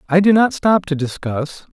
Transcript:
I do not stop to discuss